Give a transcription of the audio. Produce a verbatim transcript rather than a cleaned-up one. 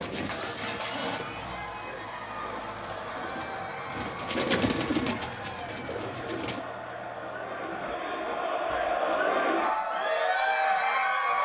(no speech)